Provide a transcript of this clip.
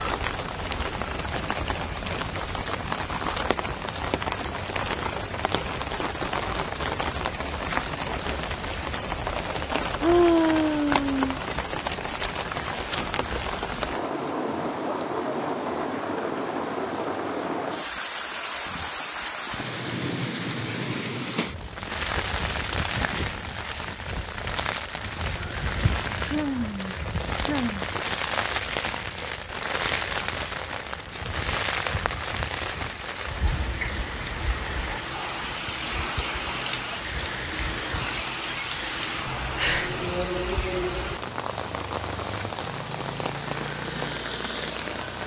(no speech)